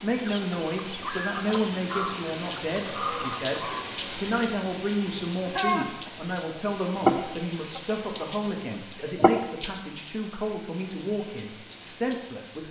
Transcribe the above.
Make no noise, so that no one may guess you are not dead, he said. Tonight I will bring you some more food, and I will tell the monk that he must stuff up the hole again, as it makes the passage too cold for me to walk in. Senseless, with